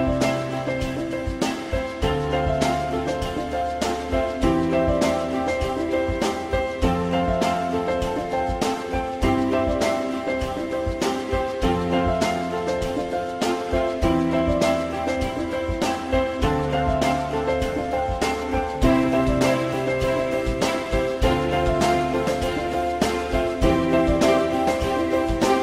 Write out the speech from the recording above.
(no speech)